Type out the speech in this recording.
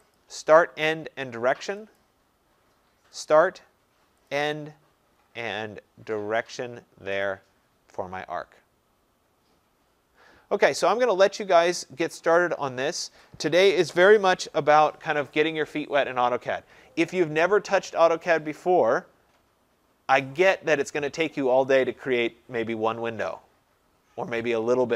start, end, and direction, start, end, and direction there for my arc. Okay, so I'm going to let you guys get started on this. Today is very much about kind of getting your feet wet in AutoCAD. If you've never touched AutoCAD before, I get that it's going to take you all day to create maybe one window, or maybe a little bit